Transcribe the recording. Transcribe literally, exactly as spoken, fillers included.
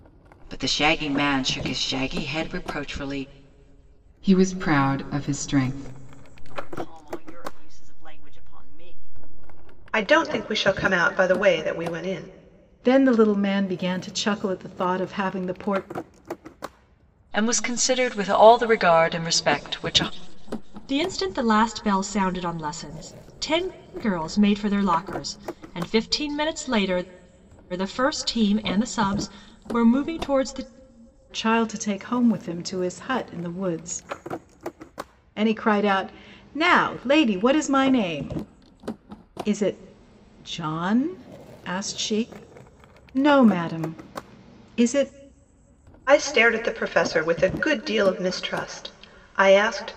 But the Shaggy Man shook his shaggy head reproachfully. He was proud of his strength. I don't think we shall come out by the way that we went in. Then the little man began to chuckle at the thought of having the port, and was considered with all the regard and respect which a... The instant the last bell sounded on lessons, ten girls made for their lockers, and fifteen minutes later, the first team and the subs were moving towards the child to take home with him to his hut in the woods. And he cried out, "Now, lady, what is my name?" "Is it John?" asked she. "No, madam." "Is it—" I stared at the professor with a good deal of mistrust. I asked,